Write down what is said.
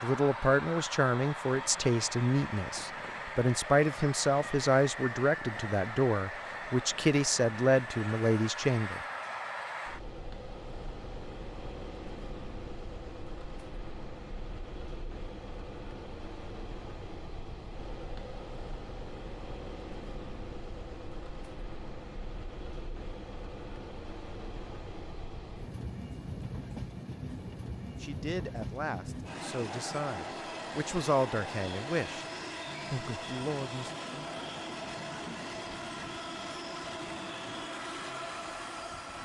The little apartment was charming for its taste and neatness, but in spite of himself, his eyes were directed to that door, which Kitty said led to Milady's chamber. She did at last so decide, which was all D'Artagnan wished. Oh, good Lord, Miss...